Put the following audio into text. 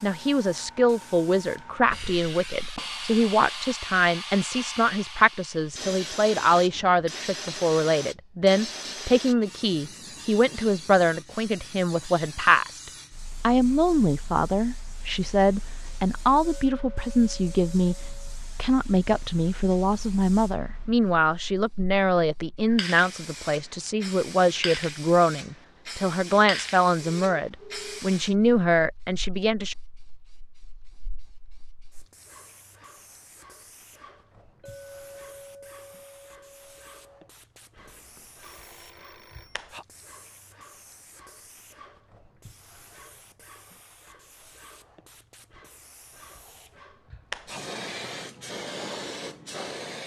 Now he was a skillful wizard, crafty and wicked, so he watched his time and ceased not his practices till he played Ali Shar the trick before related. Then, taking the key, he went to his brother and acquainted him with what had passed. "I am lonely, father," she said, "and all the beautiful presents you give me cannot make up to me for the loss of my mother." Meanwhile, she looked narrowly at the ins and outs of the place to see who it was she had heard groaning, till her glance fell on Zumurrud, when she knew her, and she began to